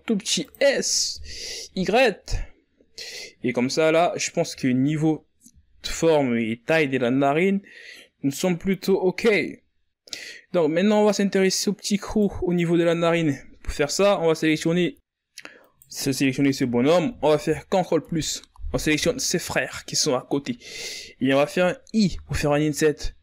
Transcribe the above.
tout petit S, Y. Et comme ça, là, je pense que niveau forme et taille de la narine, nous sommes plutôt OK. Donc maintenant, on va s'intéresser au petit creux au niveau de la narine. Pour faire ça, on va sélectionner ce bonhomme. On va faire CTRL+. On sélectionne ses frères qui sont à côté. Et on va faire un I pour faire un inset.